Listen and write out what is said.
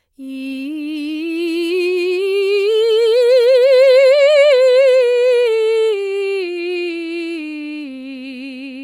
(no speech)